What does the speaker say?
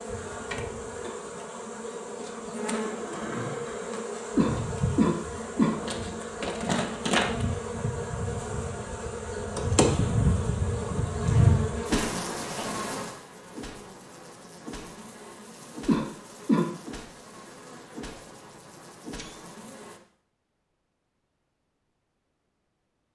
(no speech)